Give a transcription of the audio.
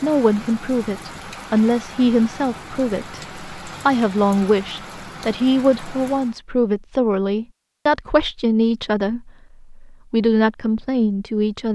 No one can prove it, unless he himself prove it. I have long wished that he would for once prove it thoroughly. Not question each other. We do not complain to each other.